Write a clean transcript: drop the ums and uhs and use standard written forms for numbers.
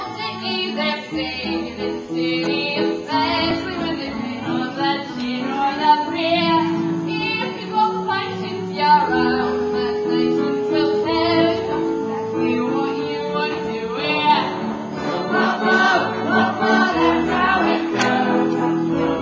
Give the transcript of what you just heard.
(no speech)